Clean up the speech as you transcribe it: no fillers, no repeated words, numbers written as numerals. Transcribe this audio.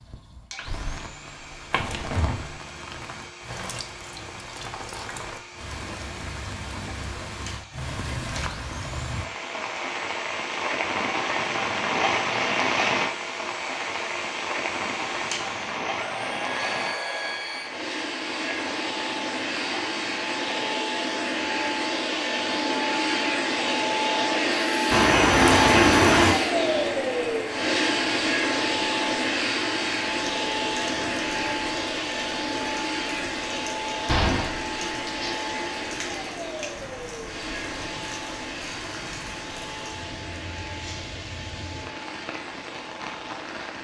(no speech)